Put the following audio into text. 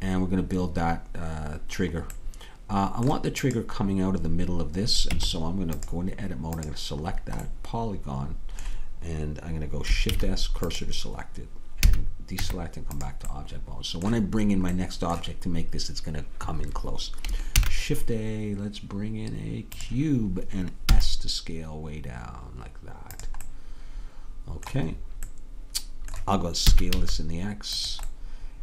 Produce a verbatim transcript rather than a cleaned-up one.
and we're going to build that uh, trigger. Uh, I want the trigger coming out of the middle of this, and so I'm going to go into edit mode. I'm going to select that polygon, and I'm going to go Shift S, cursor to select it, and deselect and come back to object mode. So when I bring in my next object to make this, it's going to come in close. Shift A, let's bring in a cube, and S to scale way down like that. Okay, I'll go scale this in the X,